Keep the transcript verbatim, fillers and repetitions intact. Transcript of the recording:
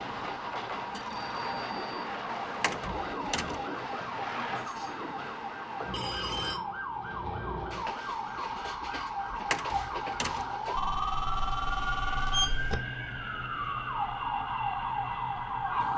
(no speech)